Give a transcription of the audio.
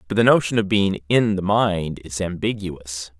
But the notion of being in the mind is ambiguous.